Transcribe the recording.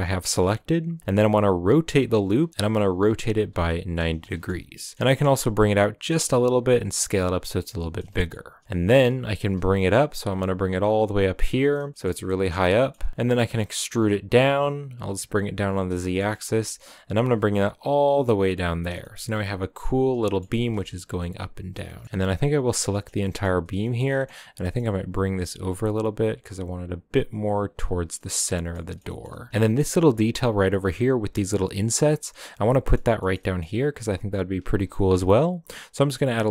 I have selected, and then I want to rotate the loop, and I'm going to rotate it by 90 degrees. And I can also bring it out just a little bit and scale it up so it's a little bit bigger. And then I can bring it up, so I'm going to bring it all the way up here, so it's really high up. And then I can extrude it down. I'll just bring it down on the Z-axis, and I'm going to bring it all the way down there. So now I have a cool little beam which is going up and down. And then I think I will select the entire beam here, and I think I might bring this over a little bit because I want it a bit more towards the center of the door. And then this little detail right over here with these little insets, I want to put that right down here because I think that would be pretty cool as well. So I'm just going to add a